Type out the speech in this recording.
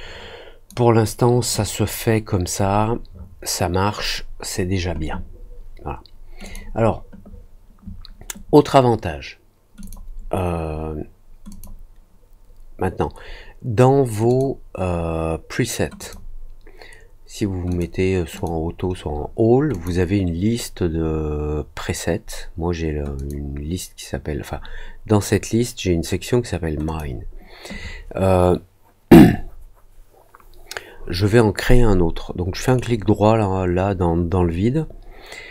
Pour l'instant, ça se fait comme ça marche, c'est déjà bien. Voilà. Alors, autre avantage. Maintenant, dans vos presets, si vous vous mettez soit en auto, soit en all, vous avez une liste de presets. Moi, j'ai une liste qui s'appelle... Enfin, dans cette liste, j'ai une section qui s'appelle Mine. Je vais en créer un autre. Donc, je fais un clic droit là dans le vide.